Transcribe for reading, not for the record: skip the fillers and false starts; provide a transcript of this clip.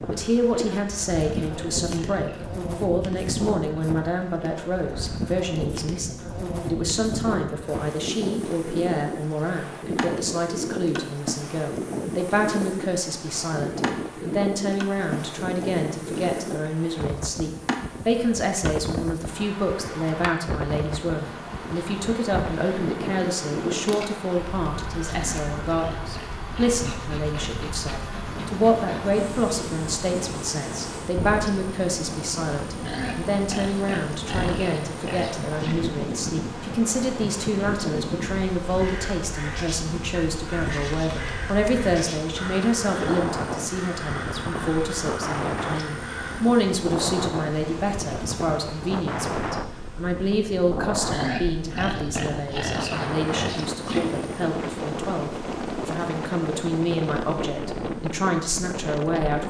But here what he had to say came to a sudden break, for the next morning when Madame Babette rose, Virginie was missing, and it was some time before either she or Pierre or Morin could get the slightest clue to the missing girl. They begged him with curses to be silent, and then turning round, tried again to forget their own misery and sleep. Bacon's Essays were one of the few books that lay about in my lady's room, and if you took it up and opened it carelessly, it was sure to fall apart at his essay on gardens. Listen, her ladyship would say, to what that great philosopher and statesman says. They bade him with curses be silent, and then turning round, tried again to forget their own misery and sleep. She considered these two latter as betraying a vulgar taste in the person who chose to gather or wear them. On every Thursday she made herself at liberty to see her tenants from 4 to 6 in the afternoon. Mornings would have suited my lady better as far as convenience went, and I believe the old custom being to have these levees, as my ladyship used to call them, held before 12, for having come between me and my object, in trying to snatch her away out of